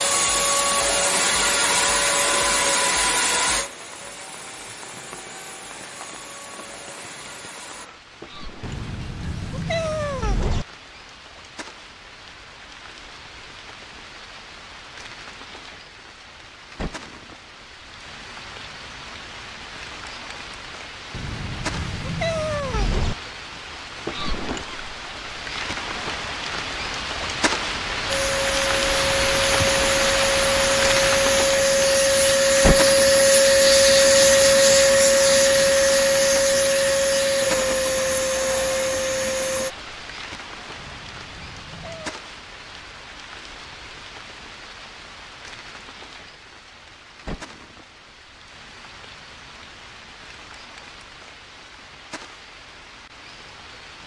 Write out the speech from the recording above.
(no speech)